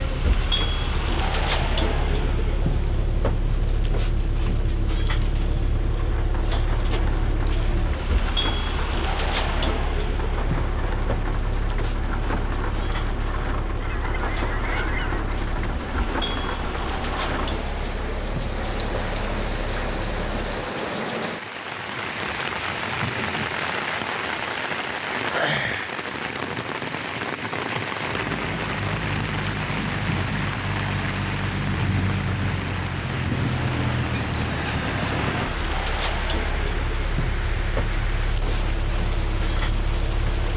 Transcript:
(no speech)